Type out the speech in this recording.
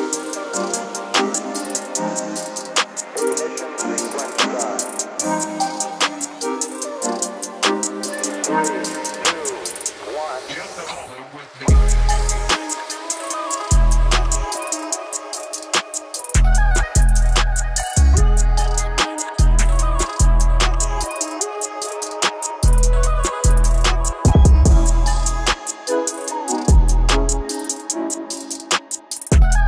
(no speech)